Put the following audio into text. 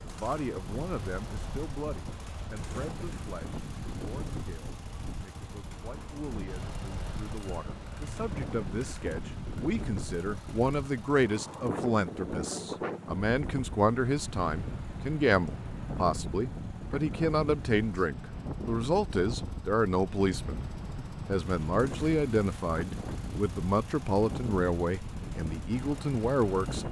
The body of one of them is still bloody, and threads of flesh, or scales, make it look quite woolly as it moves through the water. The subject of this sketch we consider one of the greatest of philanthropists. A man can squander his time, can gamble, possibly, but he cannot obtain drink. The result is there are no policemen. Has been largely identified with the Metropolitan Railway and the Eagleton Wireworks